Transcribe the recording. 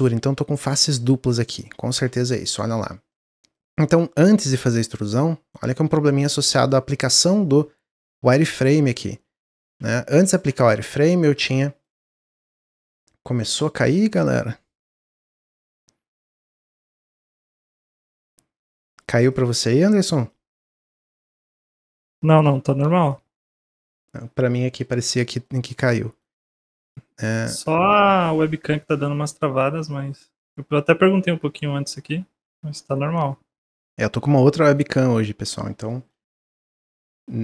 Então tô com faces duplas aqui, com certeza é isso, olha lá. Então antes de fazer a extrusão, olha que é um probleminha associado à aplicação do wireframe aqui, né? Antes de aplicar o wireframe eu tinha... Começou a cair, galera? Caiu pra você aí, Anderson? Não, tá normal. Pra mim aqui parecia que caiu. Só a webcam que tá dando umas travadas, mas... Eu até perguntei um pouquinho antes aqui, mas tá normal. Eu tô com uma outra webcam hoje, pessoal, então...